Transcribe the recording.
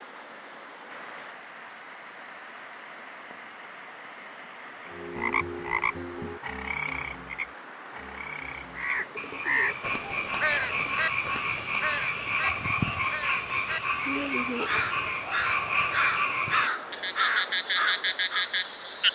(no speech)